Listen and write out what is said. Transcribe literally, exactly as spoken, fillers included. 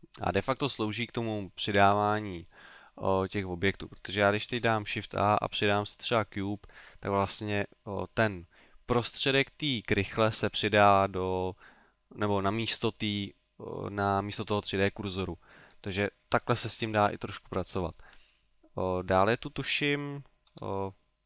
a de facto slouží k tomu přidávání o, těch objektů, protože já když teď dám Shift A a přidám si třeba Cube, tak vlastně o, ten prostředek té krychle se přidá do, nebo na místo, tý, o, na místo toho tři dé kurzoru. Takže takhle se s tím dá i trošku pracovat. O, dále tu tuším o,